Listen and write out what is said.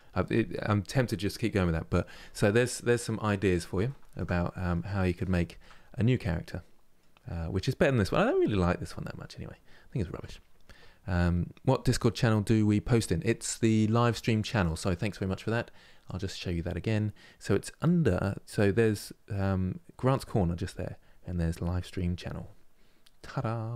I'm tempted to just keep going with that. But so there's some ideas for you about how you could make a new character, which is better than this one. I don't really like this one that much anyway. I think it's rubbish. What Discord channel do we post in? It's the live stream channel, so thanks very much for that. I'll just show you that again. So it's under, so there's Grant's Corner just there, and there's live stream channel. Ta-da!